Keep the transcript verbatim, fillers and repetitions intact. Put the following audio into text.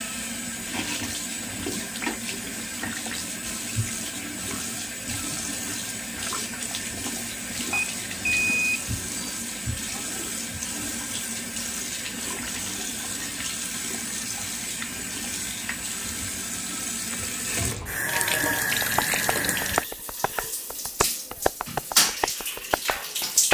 (no speech)